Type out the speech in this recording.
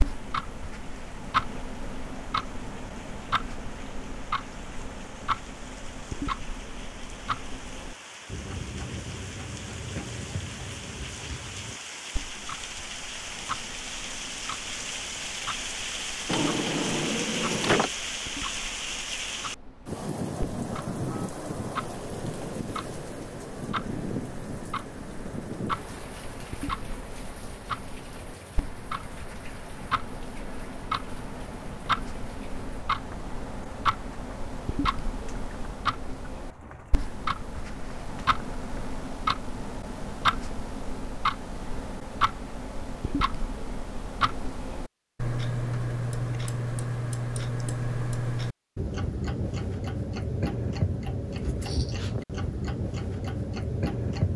(no speech)